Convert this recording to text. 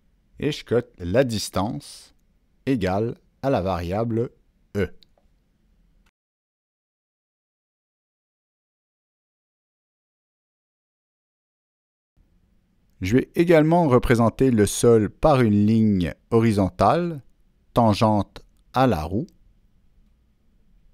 Et je cote la distance égale à la variable E. Je vais également représenter le sol par une ligne horizontale tangente à la roue.